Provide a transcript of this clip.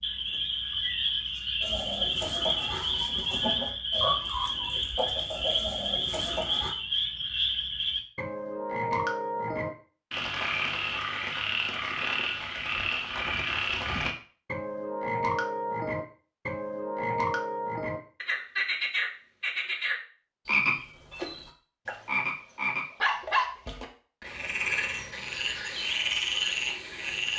(no speech)